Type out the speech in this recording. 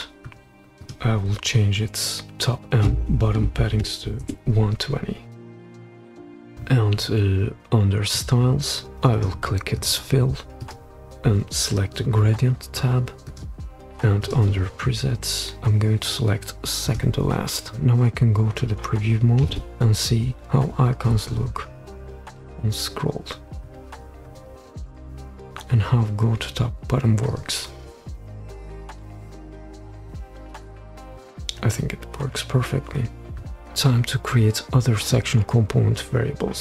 I will change its top and bottom paddings to 120. And under styles, I will click its fill and select the gradient tab. And under presets, I'm going to select second to last. Now I can go to the preview mode and see how icons look on scroll and how go to top bottom works. I think it works perfectly. Time to create other section component variables.